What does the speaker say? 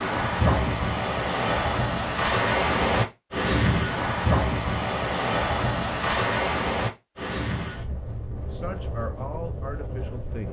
Such are all artificial things